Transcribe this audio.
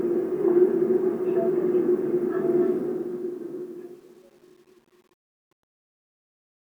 (no speech)